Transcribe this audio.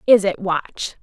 Is it watch?